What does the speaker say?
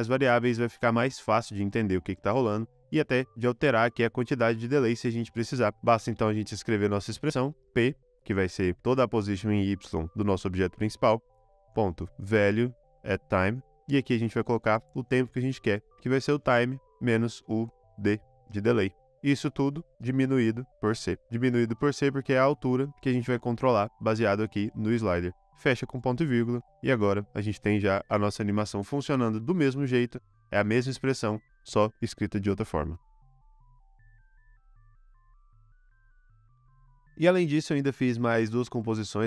as variáveis vai ficar mais fácil de entender o que está rolando e até de alterar aqui a quantidade de delay se a gente precisar. Basta então a gente escrever nossa expressão P, que vai ser toda a position em Y do nosso objeto principal, ponto value at time, e aqui a gente vai colocar o tempo que a gente quer, que vai ser o time menos o D de delay. Isso tudo diminuído por C. Diminuído por C porque é a altura que a gente vai controlar baseado aqui no slider. Fecha com ponto e vírgula e agora a gente tem já a nossa animação funcionando do mesmo jeito, é a mesma expressão, só escrita de outra forma. E além disso eu ainda fiz mais duas composições